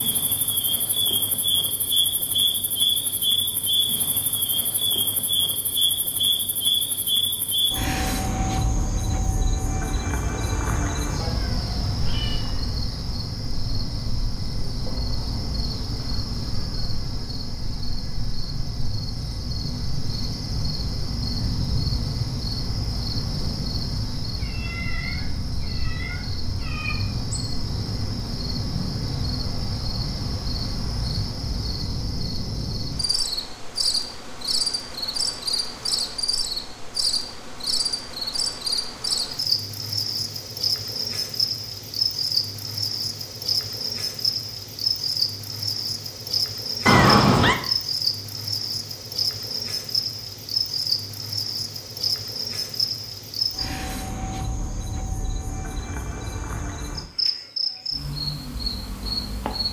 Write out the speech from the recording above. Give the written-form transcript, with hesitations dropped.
(no speech)